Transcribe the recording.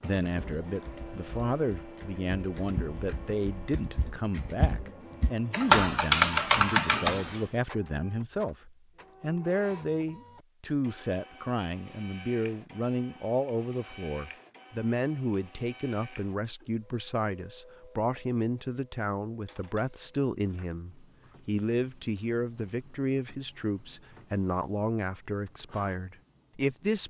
Then after a bit, the father began to wonder that they didn't come back, and he went down into the cellar to look after them himself. And there they too sat crying, and the beer running all over the floor. The men who had taken up and rescued Brasidas brought him into the town with the breath still in him. He lived to hear of the victory of his troops, and not long after expired. If this